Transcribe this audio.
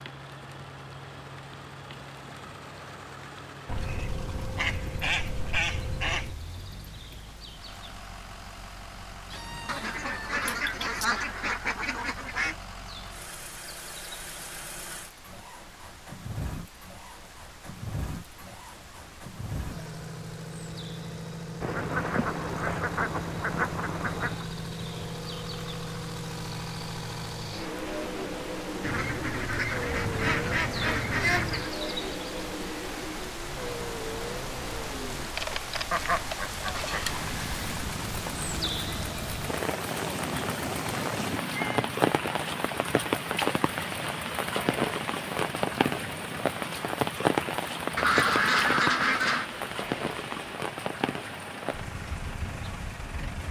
(no speech)